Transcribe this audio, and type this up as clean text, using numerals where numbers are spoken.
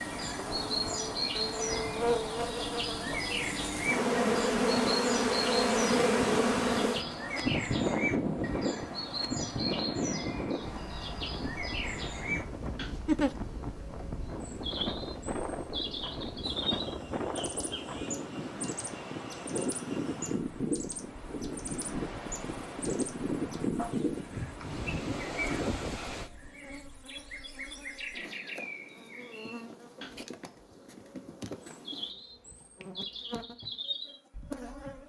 (no speech)